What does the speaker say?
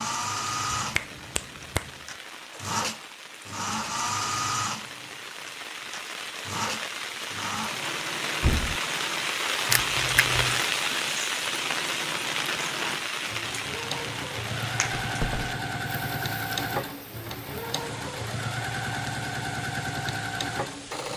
(no speech)